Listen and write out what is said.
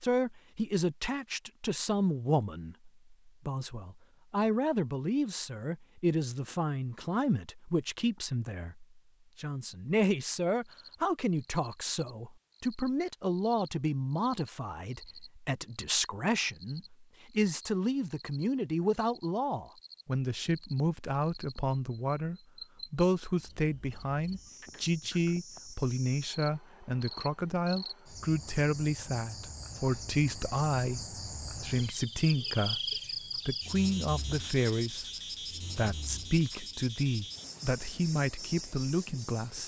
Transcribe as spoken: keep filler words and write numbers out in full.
Sir, he is attached to some woman. BOSWELL. I rather believe, sir, it is the fine climate which keeps him there. JOHNSON. Nay, sir, how can you talk so? To permit a law to be modified at discretion is to leave the community without law. When the ship moved out upon the water, those who stayed behind, Gigi, Polynesia, and the crocodile, grew terribly sad. For teased I, Trimsitinka, the queen of the fairies, that speak to thee, that he might keep the looking glass,